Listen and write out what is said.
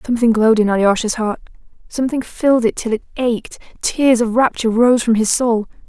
Something glowed in Alyosha's heart. Something filled it till it ached. Tears of rapture rose from his soul.